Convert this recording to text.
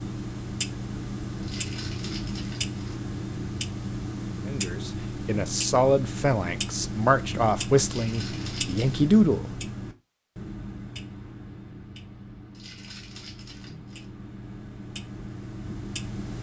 Defenders in a solid phalanx marched off whistling Yankee Doodle.